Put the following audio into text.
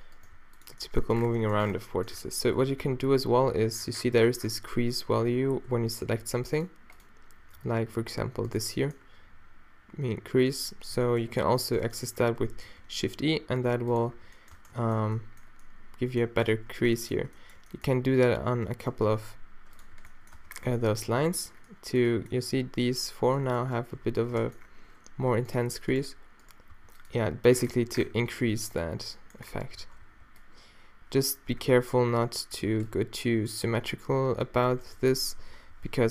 the typical moving around of vortices. So what you can do as well is, you see there is this crease value when you select something, like for example this here, mean crease. So you can also access that with Shift E, and that will give you a better crease here. You can do that on a couple of those lines. You see these 4 now have a bit of a more intense crease. Yeah, basically to increase that effect. Just be careful not to go too symmetrical about this, because